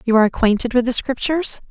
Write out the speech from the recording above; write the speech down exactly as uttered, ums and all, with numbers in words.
You are acquainted with the Scriptures?